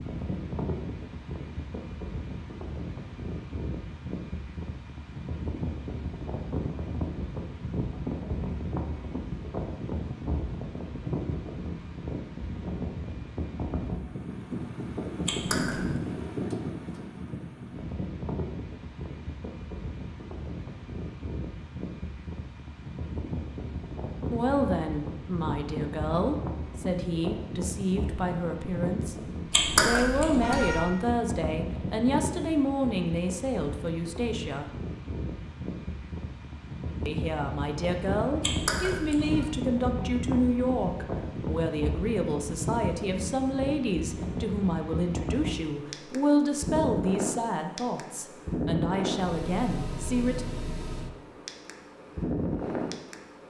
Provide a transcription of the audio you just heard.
"Well then, my dear girl," said he, deceived by her appearance, "they were married on Thursday, and yesterday morning they sailed for Eustatia. Here, my dear girl, give me leave to conduct you to New York, where the agreeable society of some ladies, to whom I will introduce you, will dispel these sad thoughts, and I shall again see